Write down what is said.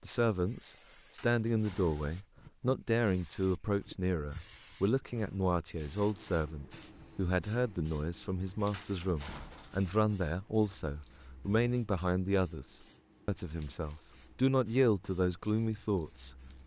The servants, standing in the doorway, not daring to approach nearer, were looking at Noirtier's old servant, who had heard the noise from his master's room, and run there also, remaining behind the others, of himself. Do not yield to those gloomy thoughts.